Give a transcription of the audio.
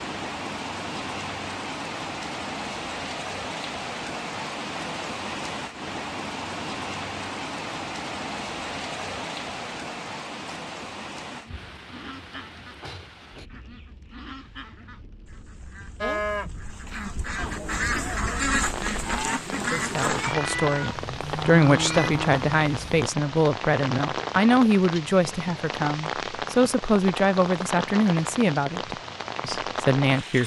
Story, during which Stuffy tried to hide his face in a bowl of bread and milk. I know he would rejoice to have her come, so suppose we drive over this afternoon and see about it, said Nan fiercely.